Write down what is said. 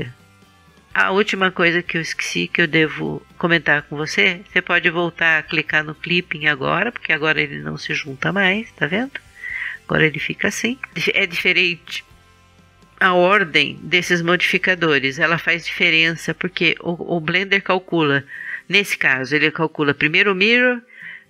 A última coisa que eu esqueci, que eu devo comentar com você, você pode voltar a clicar no clipping agora, porque agora ele não se junta mais, tá vendo? Agora ele fica assim. É diferente a ordem desses modificadores, ela faz diferença, porque o Blender calcula, nesse caso, ele calcula primeiro o mirror,